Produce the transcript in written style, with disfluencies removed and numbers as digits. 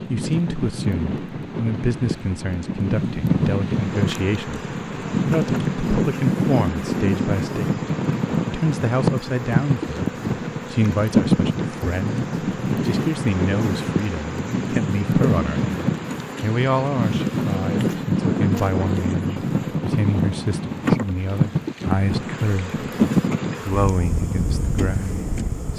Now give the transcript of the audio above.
You seem to assume when a business concerns conducting a delicate negotiation, it ought to keep the public informed stage by stage. She turns the house upside down for you. She invites our special friends. She scarcely knows freedom. You can't leave her on her hand. Here we all are, she cried, and took in by one man, retaining her sisters in the other, highest courage, glowing against the gray.